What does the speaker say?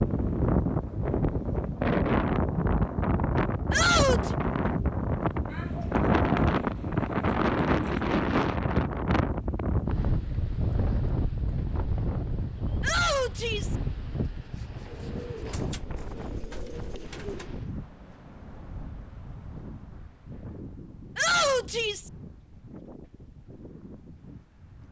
Out! Oh, jeez! Oh, jeez!